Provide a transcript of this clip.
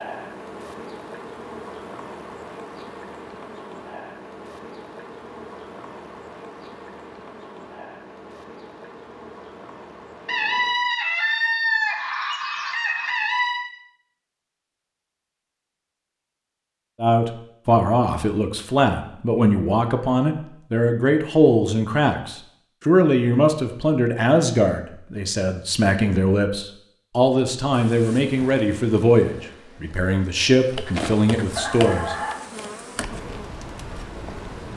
Out far off it looks flat, but when you walk upon it, there are great holes and cracks. Surely you must have plundered Asgard, they said, smacking their lips. All this time they were making ready for the voyage, repairing the ship and filling it with stores.